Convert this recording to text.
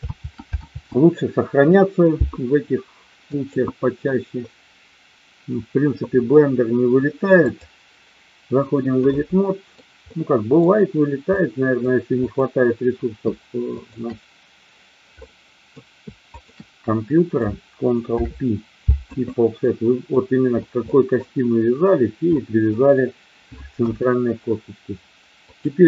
лучше сохраняться в этих случаях почаще. В принципе, Blender не вылетает. Заходим в Edit Mode. Ну как, бывает, вылетает, наверное, если не хватает ресурсов компьютера. Ctrl-P и Offset. Вот именно к какой кости мы вязали, и привязали к центральной косточке. Теперь